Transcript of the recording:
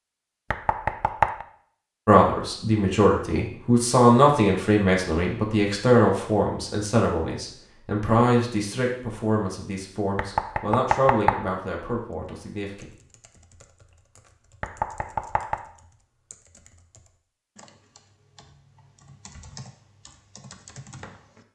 Others, the majority, who saw nothing in Freemasonry but the external forms and ceremonies, and prized the strict performance of these forms while not troubling about their purport or significance.